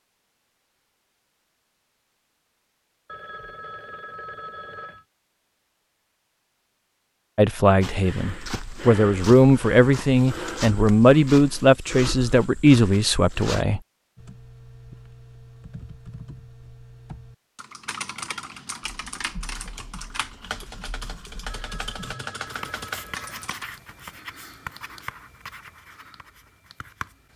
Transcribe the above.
I'd flagged haven, where there was room for everything and where muddy boots left traces that were easily swept away.